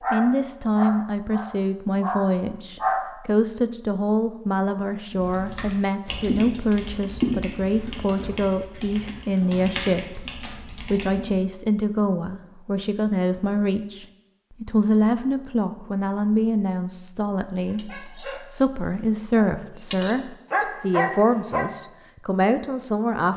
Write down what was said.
In this time I pursued my voyage, coasted the whole Malabar shore, and met with no purchase but a great Portugal East India ship, which I chased into Goa, where she got out of my reach. It was 11 o'clock when Allenby announced stolidly, "Supper is served, sir." He informs us, "Come out on summer afternoon